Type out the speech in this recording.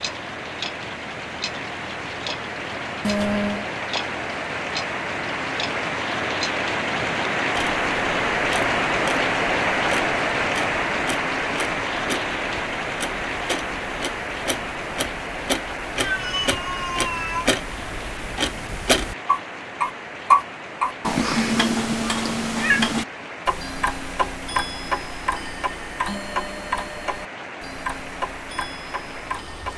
(no speech)